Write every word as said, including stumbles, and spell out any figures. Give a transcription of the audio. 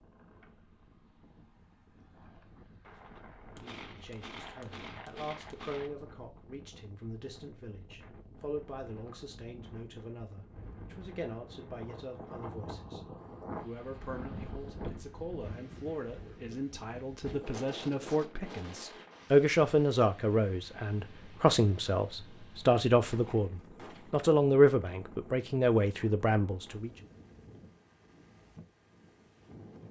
changed his tone. At last the crowing of a cock reached him from the distant village, followed by the long-sustained note of another, which was again answered by yet other voices. Whoever permanently holds Pensacola and Florida is entitled to the possession of Fort Pickens. Ergushov and Nazarka rose and, crossing themselves, started off for the cordon, not along the riverbank, but breaking their way through the brambles to reach it.